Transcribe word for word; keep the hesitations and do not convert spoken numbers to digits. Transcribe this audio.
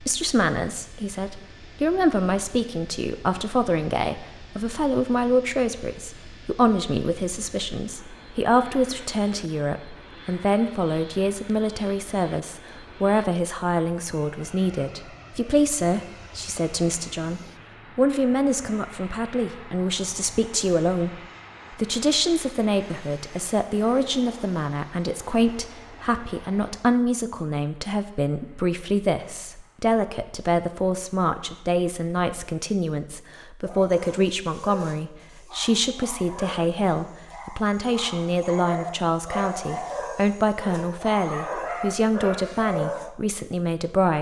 "Mistress Manners," he said, "do you remember my speaking to you, after Fotheringay, of a fellow of my Lord Shrewsbury's, who honoured me with his suspicions? He afterwards returned to Europe, and then followed years of military service wherever his hireling sword was needed." "If you please, sir," she said to Mister John, "one of your men has come up from Padley, and wishes to speak to you alone." The traditions of the neighbourhood assert the origin of the manor and its quaint, happy, and not unmusical name to have been, briefly, this: delicate to bear the forced march of days and nights' continuance before they could reach Montgomery, she should proceed to Hay Hill, a plantation near the line of Charles County, owned by Colonel Fairley, whose young daughter Fanny recently made a bride.